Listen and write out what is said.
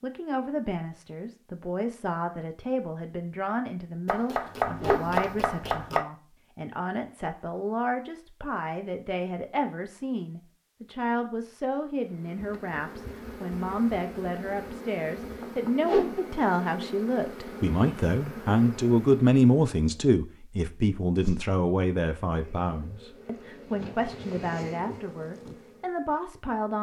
Looking over the banisters, the boys saw that a table had been drawn into the middle of the wide reception hall, and on it sat the largest pie that they had ever seen. The child was so hidden in her wraps when Mom Beck led her upstairs that no one could tell how she looked. We might, though, and do a good many more things too, if people didn't throw away their £5. When questioned about it afterward, and the boss piled on